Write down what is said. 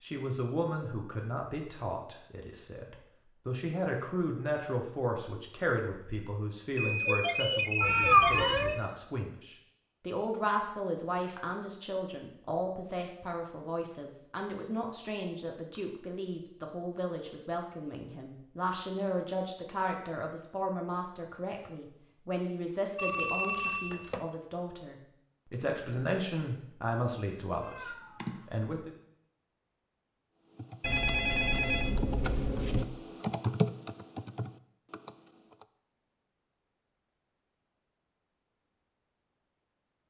She was a woman who could not be taught, it is said, though she had a crude natural force which carried with people whose feelings were accessible and whose taste was not squeamish. The old rascal, his wife, and his children all possessed powerful voices, and it was not strange that the Duke believed the whole village was welcoming him. Lacheneur judged the character of his former master correctly when he resisted the entreaties of his daughter. Its explanation I must leave to others. And with it